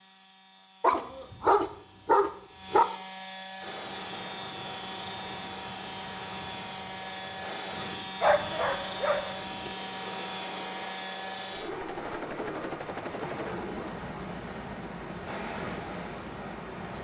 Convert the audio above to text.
(no speech)